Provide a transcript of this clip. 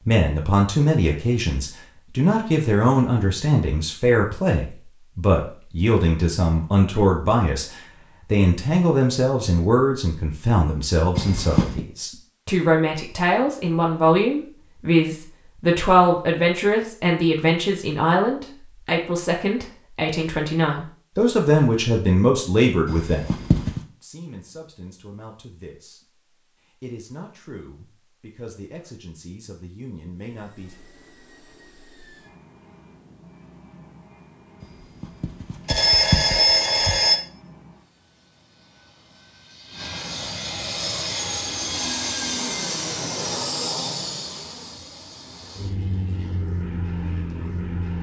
Men, upon too many occasions, do not give their own understandings fair play, but, yielding to some untoward bias, they entangle themselves in words and confound themselves in subtleties. 2 romantic tales in one volume, viz. The 12 Adventurers and the Adventures in Ireland, April 2nd, 1829. Those of them which have been most laboured with them seem in substance to amount to this: it is not true, because the exigencies of the Union may not be...